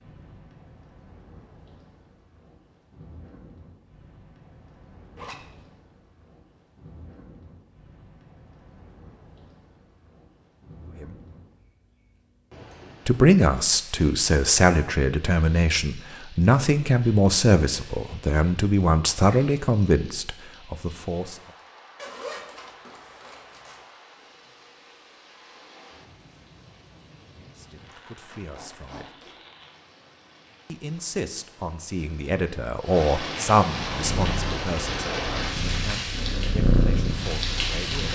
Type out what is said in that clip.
To bring us to so salutary a determination, nothing can be more serviceable than to be once thoroughly convinced of the force. Could free us from it. We insist on seeing the editor or some responsible person, and the explanation forthwith may be